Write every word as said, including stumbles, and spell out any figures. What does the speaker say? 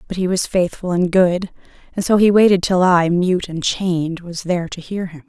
but he was faithful and good, and so he waited till I, mute and chained, was there to hear him.